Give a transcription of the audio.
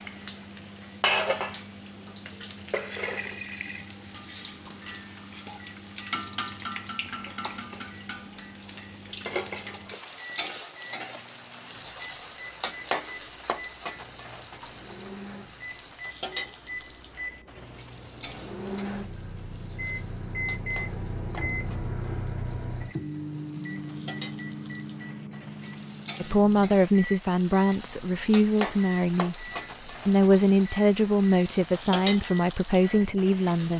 The poor mother of Mrs. Van Brandt's refusal to marry me, and there was an intelligible motive assigned for my proposing to leave London.